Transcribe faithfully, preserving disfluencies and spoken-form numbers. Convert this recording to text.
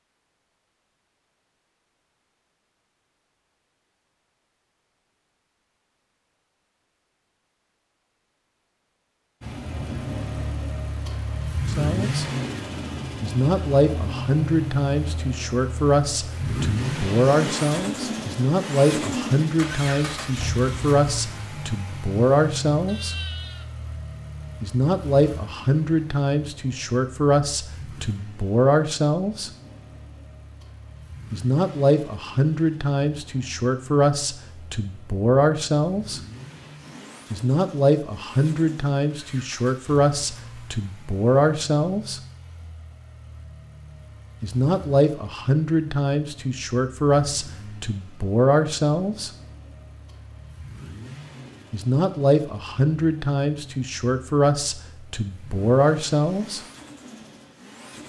Alex? Is not life a hundred times too short for us to bore ourselves? Is not life a hundred times too short for us to bore ourselves? Is not life a hundred times too short for us to bore ourselves? Is not life a hundred times too short for us to bore ourselves? Is not life a hundred times too short for us to bore ourselves? Is not life a hundred times too short for us to bore ourselves? Is not life a hundred times too short for us to bore ourselves?